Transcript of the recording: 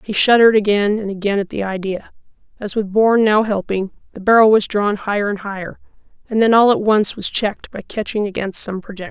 He shuddered again and again at the idea. As with Bourne now helping, the barrel was drawn higher and higher, and then all at once was checked by catching against some projectile.